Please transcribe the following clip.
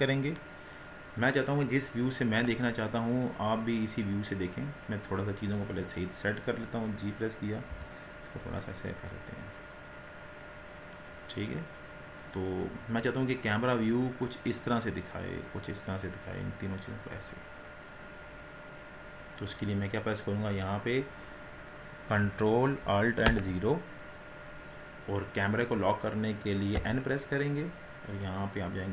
करेंगे। मैं चाहता हूँ जिस व्यू से मैं देखना चाहता हूँ आप भी इसी व्यू से देखें। मैं थोड़ा सा चीज़ों को पहले सही सेट कर लेता हूँ, जी प्रेस किया तो थोड़ा सा ऐसे कर लेते हैं, ठीक है। तो मैं चाहता हूँ कि कैमरा व्यू कुछ इस तरह से दिखाए, कुछ इस तरह से दिखाए, इन तीनों चीज़ों को ऐसे। तो उसके लिए मैं क्या प्रेस करूँगा, यहाँ पे कंट्रोल Alt एंड 0 और कैमरे को लॉक करने के लिए N प्रेस करेंगे और यहाँ पे आप जाएंगे